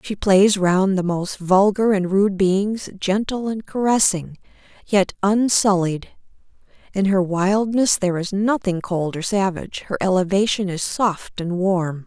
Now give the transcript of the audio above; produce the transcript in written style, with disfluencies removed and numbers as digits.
She plays round the most vulgar and rude beings, gentle and caressing, yet unsullied. In her wildness there is nothing cold or savage. Her elevation is soft and warm.